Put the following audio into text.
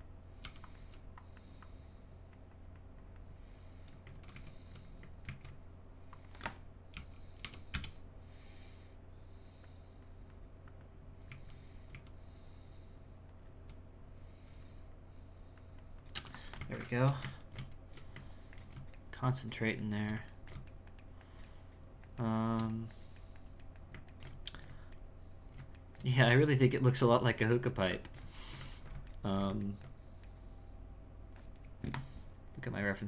There we go. Concentrate in there. Yeah, I really think it looks a lot like a hookah pipe. Look at my reference